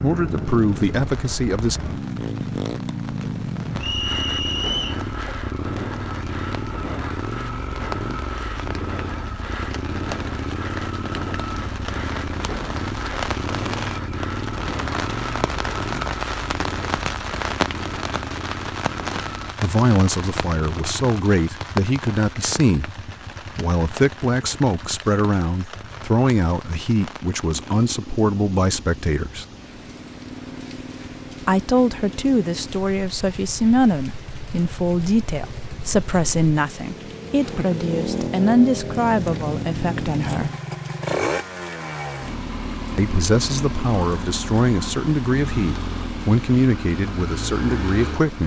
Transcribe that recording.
In order to prove the efficacy of this, the violence of the fire was so great that he could not be seen, while a thick black smoke spread around, throwing out a heat which was unsupportable by spectators. I told her too the story of Sofia Semyonovna in full detail, suppressing nothing. It produced an indescribable effect on her. It possesses the power of destroying a certain degree of heat when communicated with a certain degree of quickness.